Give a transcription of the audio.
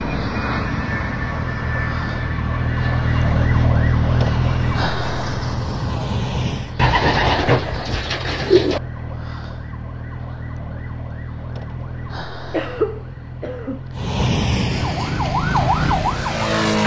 (no speech)